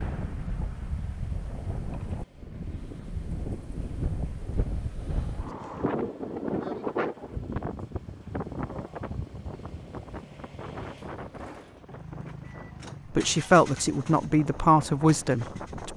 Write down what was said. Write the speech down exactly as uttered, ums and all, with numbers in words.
But she felt that it would not be the part of wisdom to